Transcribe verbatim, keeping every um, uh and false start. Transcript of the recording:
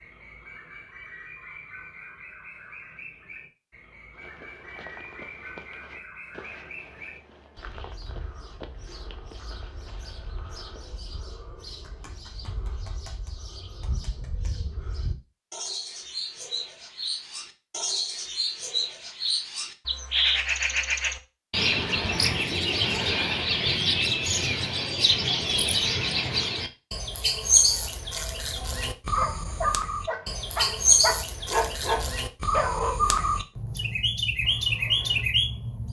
(no speech)